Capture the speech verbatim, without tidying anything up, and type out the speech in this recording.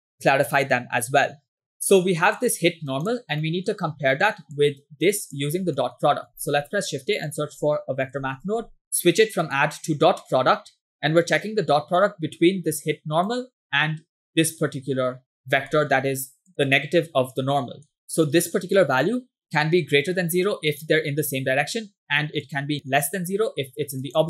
clarify them as well. So we have this hit normal and we need to compare that with this using the dot product. So let's press Shift A and search for a vector math node, switch it from add to dot product, and we're checking the dot product between this hit normal and this particular vector that is the negative of the normal. So this particular value can be greater than zero if they're in the same direction, and it can be less than zero if it's in the opposite